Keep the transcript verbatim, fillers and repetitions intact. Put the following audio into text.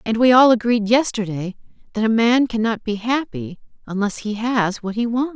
And we all agreed yesterday that a man cannot be happy unless he has what he wants.